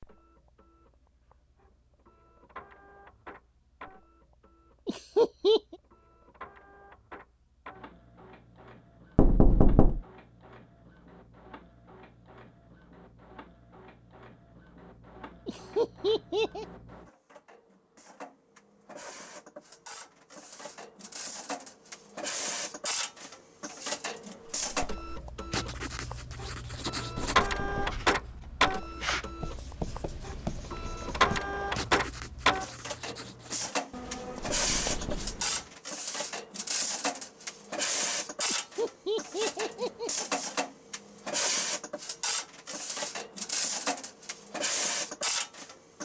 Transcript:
(no speech)